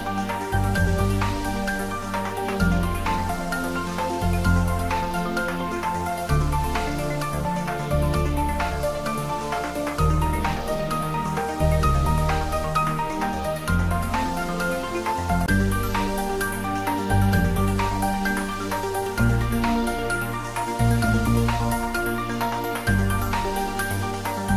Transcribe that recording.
(no speech)